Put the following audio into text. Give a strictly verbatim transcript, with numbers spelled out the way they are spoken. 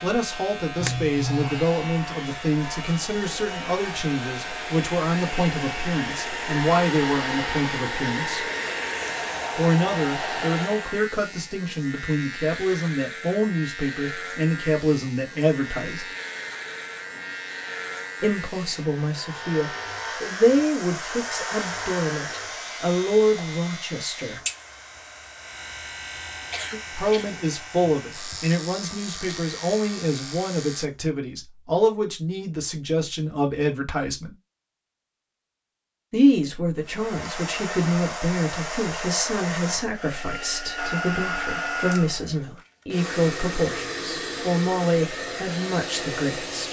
Let us halt at this phase in the development of the thing to consider certain other changes which were on the point of appearance, and why they were on the point of appearance. For another, there is no clear-cut distinction between the capitalism that owned newspapers and the capitalism that advertised. Impossible, my Sophia. They would fix a baronet, a Lord Rochester. Parliament is full of it, and it runs newspapers only as one of its activities, all of which need the suggestion of advertisement. These were the charms which he could not bear to think his son had sacrificed to the daughter of Missus Miller. Equal proportions, for Molly had much the greatest.